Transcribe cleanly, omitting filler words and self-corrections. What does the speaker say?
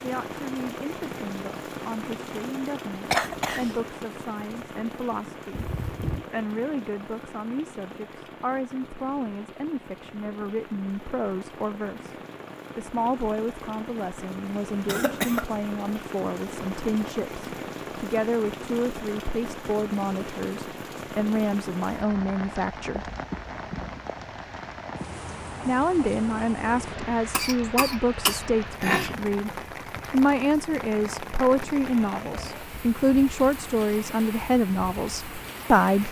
He ought to read interesting books on history and government, and books of science and philosophy. And really good books on these subjects are as enthralling as any fiction ever written in prose or verse. The small boy was convalescing and was engaged in playing on the floor with some tin ships, together with 2 or 3 pasteboard monitors and rams of my own manufacture. Now and then I am asked as to what books a statesman should read, and my answer is poetry and novels, including short stories under the head of novels. Besides,